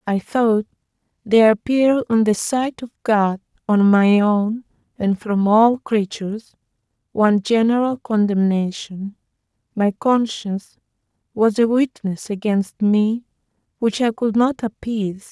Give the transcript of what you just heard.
I thought, they appear on the sight of God on my own and from all creatures, one general condemnation. My conscience was a witness against me, which I could not appease.